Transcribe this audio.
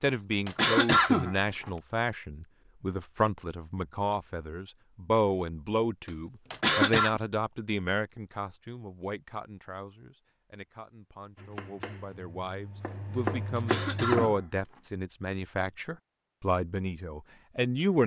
Instead of being clothed in the national fashion, with a frontlet of macaw feathers, bow and blow tube, have they not adopted the American costume of white cotton trousers and a cotton poncho woven by their wives, who have become thorough adepts in its manufacture?" replied Benito. "And you were